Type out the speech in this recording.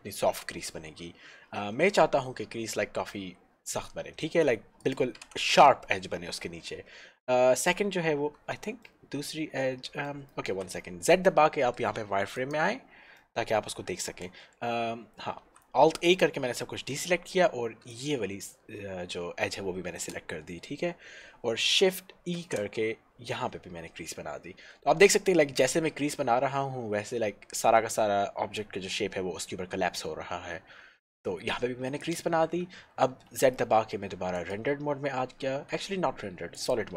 अपनी soft crease बनेगी। मैं चाहता हूँ कि क्रीज लाइक काफ़ी सख्त बने, ठीक है, लाइक बिल्कुल शार्प एज बने उसके नीचे। सेकंड जो है वो आई थिंक दूसरी एज, ओके 1 सेकंड, Z दबा के आप यहाँ पे वायर फ्रेम में आए ताकि आप उसको देख सकें। हाँ, Alt A करके मैंने सब कुछ डीसिलेक्ट किया और ये वाली जो एज है वो भी मैंने सिलेक्ट कर दी, ठीक है, और Shift E करके यहाँ पे भी मैंने क्रीज बना दी। तो आप देख सकते हैं लाइक जैसे मैं क्रीज बना रहा हूँ वैसे लाइक सारा का सारा ऑब्जेक्ट का जो शेप है वो उसके ऊपर कोलैप्स हो रहा है। तो यहाँ पे भी मैंने क्रीज बना दी। अब Z दबा के मैं दोबारा रेंडर्ड मोड में आ गया, एक्चुअली नॉट रेंडर्ड, सॉलिड